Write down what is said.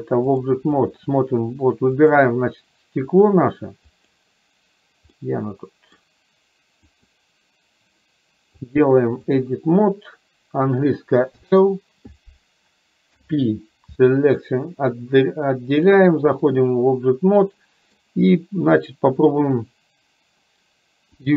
Это в Object Mode смотрим, вот выбираем, значит, стекло наше. Где оно тут? Делаем Edit Mode, английское L, P, Selection, отделяем, заходим в Object Mode и, значит, попробуем